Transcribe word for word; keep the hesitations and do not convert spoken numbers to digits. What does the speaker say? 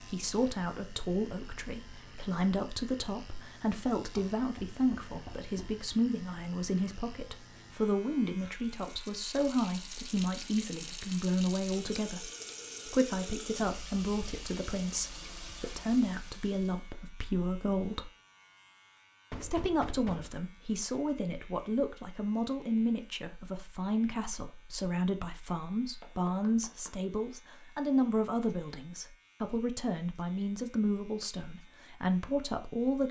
He sought out a tall oak tree, climbed up to the top, and felt devoutly thankful that his big smoothing iron was in his pocket, for the wind in the tree tops was so high that he might easily have been blown away altogether. Quickeye picked it up and brought it to the prince. It turned out to be a lump of pure gold. Stepping up to one of them, he saw within it what looked like a model in miniature of a fine castle, surrounded by farms, barns, stables, and a number of other buildings. The couple returned by means of the movable stone, and brought up all the